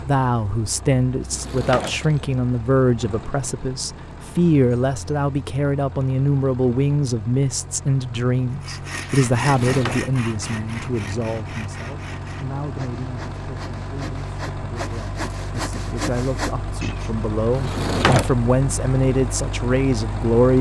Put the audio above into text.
Thou who standest without shrinking on the verge of a precipice, fear lest thou be carried up on the innumerable wings of mists and dreams. It is the habit of the envious man to absolve himself, amalgamating which I looked up to from below, and from whence emanated such rays of glory